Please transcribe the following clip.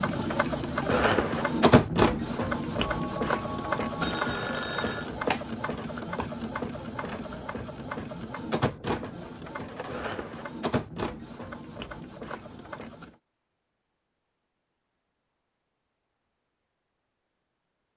(no speech)